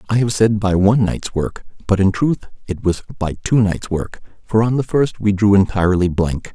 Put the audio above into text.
I have said by 1 night's work, but in truth it was by 2 nights' work, for on the first we drew entirely blank.